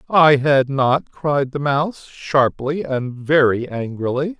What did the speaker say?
"I had not," cried the Mouse, sharply and very angrily.